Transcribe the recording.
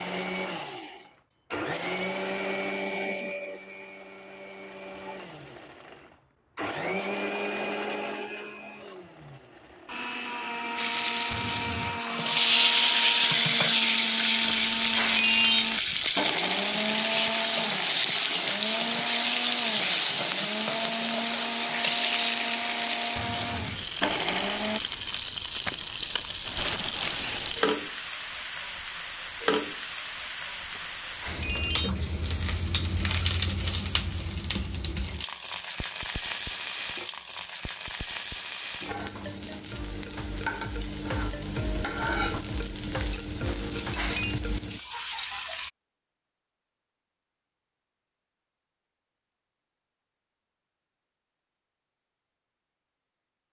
(no speech)